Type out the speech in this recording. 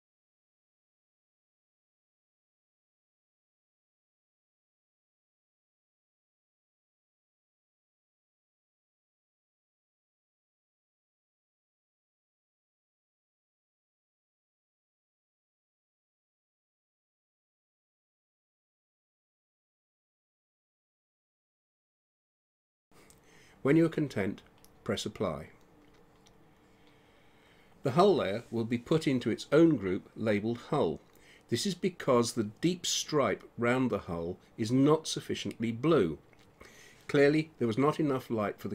When you're content, press Apply. The hull layer will be put into its own group labelled Hull. This is because the deep stripe round the hull is not sufficiently blue. Clearly there was not enough light for the